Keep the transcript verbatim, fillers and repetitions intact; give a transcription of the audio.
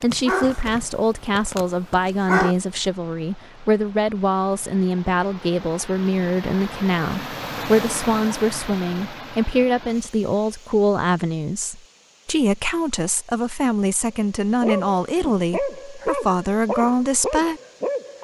and she flew past old castles of bygone days of chivalry, where the red walls and the embattled gables were mirrored in the canal, where the swans were swimming, and peered up into the old, cool avenues. She a countess of a family second to none in all Italy, her father a Grand d'Espagne.